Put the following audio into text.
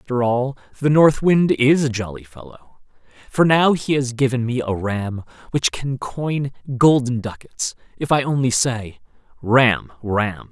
After all, the North Wind is a jolly fellow. For now he has given me a ram which can coin golden ducats, if I only say, 'Ram, ram.'